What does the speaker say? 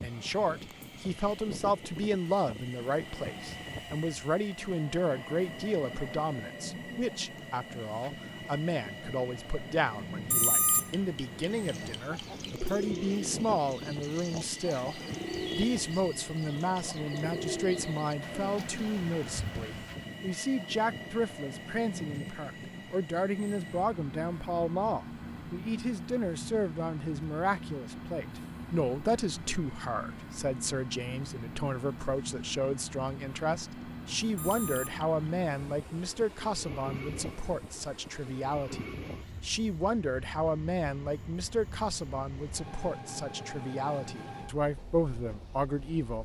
In short, he felt himself to be in love in the right place, and was ready to endure a great deal of predominance, which, after all, a man could always put down when he liked. In the beginning of dinner, the party being small and the room still, these motes from the mass of the magistrate's mind fell too noticeably. We see Jack thriftless prancing in the park, or darting in his brougham down Pall Mall. We eat his dinner served on his miraculous plate. "No, that is too hard," said Sir James in a tone of reproach that showed strong interest. She wondered how a man like Mr. Casaubon would support such triviality. His wife, both of them, augured evil,